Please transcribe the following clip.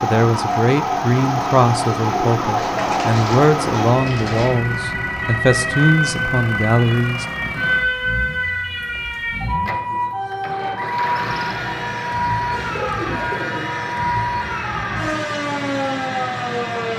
For there was a great green cross over the pulpit, and words along the walls, and festoons upon the galleries.